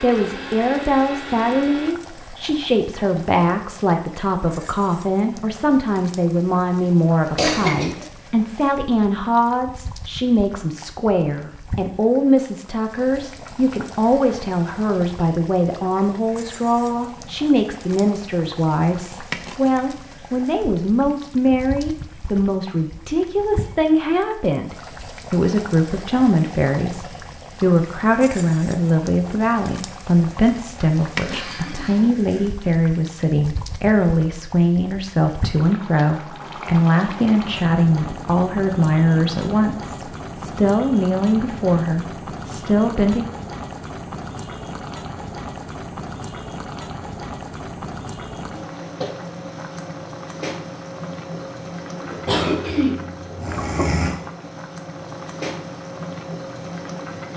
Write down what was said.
There was Arabella Satterlee. She shapes her backs like the top of a coffin, or sometimes they remind me more of a kite. And Sally Ann Hodds, she makes them square. And old Mrs. Tucker's, you can always tell hers by the way the armholes draw. She makes the minister's wives. Well, when they was most married, the most ridiculous thing happened. It was a group of gentlemen fairies who were crowded around a lily of the valley, on the bent stem of which a tiny lady fairy was sitting, airily swinging herself to and fro, and laughing and chatting with all her admirers at once. Still kneeling before her, still bending.